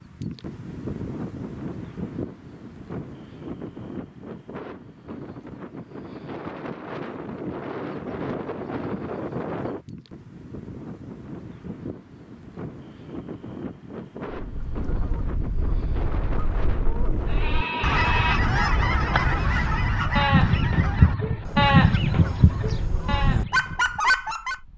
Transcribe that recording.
(no speech)